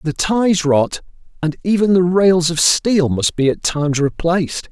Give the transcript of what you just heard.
The ties rot, and even the rails of steel must be at times replaced.